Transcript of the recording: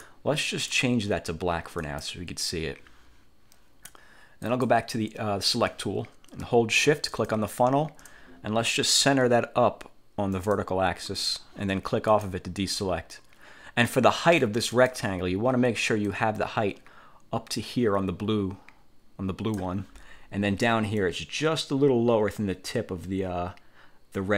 Let's just change that to black for now so we can see it. Then I'll go back to the select tool and hold shift, click on the funnel, and let's just center that up on the vertical axis and then click off of it to deselect. And for the height of this rectangle, you want to make sure you have the height up to here on the blue one, and then down here it's just a little lower than the tip of the red